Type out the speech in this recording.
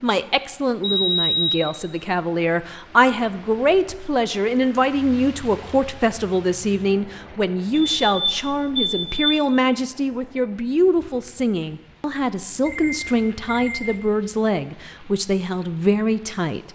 "My excellent little Nightingale," said the Cavalier, "I have great pleasure in inviting you to a court festival this evening, when you shall charm His Imperial Majesty with your beautiful singing." They all had a silken string tied to the bird's leg, which they held very tight.